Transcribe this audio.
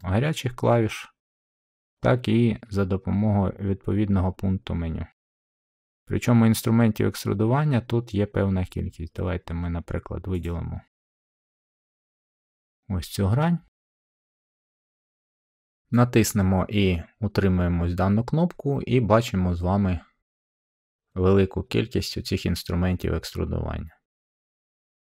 гарячих клавіш, так і за допомогою відповідного пункту меню. Причому інструментів екструдування тут є певна кількість. Давайте ми, наприклад, виділимо ось цю грань. Натиснемо і утримуємось дану кнопку і бачимо з вами велику кількість цих інструментів екструдування.